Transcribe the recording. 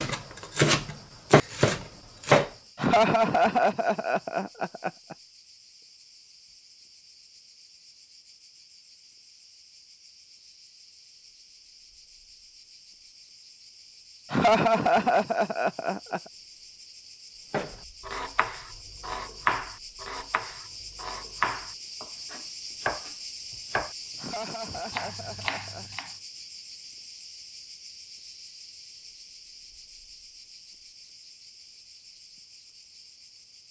(no speech)